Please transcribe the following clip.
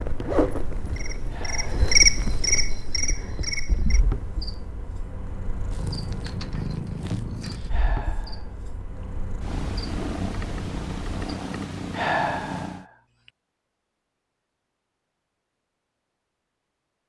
(no speech)